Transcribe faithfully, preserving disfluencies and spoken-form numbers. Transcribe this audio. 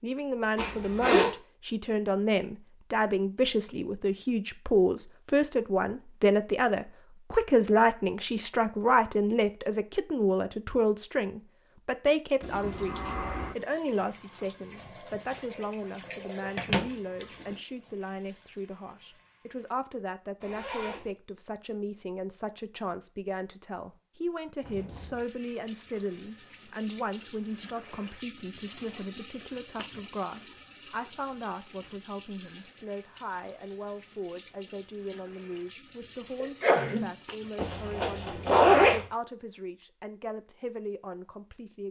Leaving the man for the moment, she turned on them, dabbing viciously with her huge paws, first at one, then at the other. Quick as lightning she struck right and left as a kitten will at a twirled string, but they kept out of reach. It only lasted seconds, but that was long enough for the man to reload and shoot the lioness through the heart. It was after that that the natural effect of such a meeting and such a chance began to tell. He went ahead soberly and steadily, and once when he stopped completely to sniff at a particular tuft of grass, I found out what was helping him. Nose high and well forward as they do when on the move, with the horns thrown back almost horizontally, he was out of his reach and galloped heavily on, completely